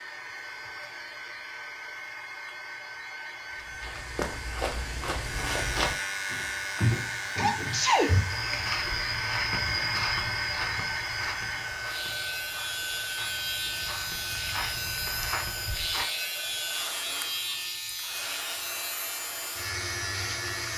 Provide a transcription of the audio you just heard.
(no speech)